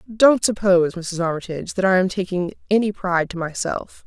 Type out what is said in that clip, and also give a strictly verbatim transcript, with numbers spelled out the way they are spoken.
Don't suppose, Missus Armitage, that I am taking any pride to myself.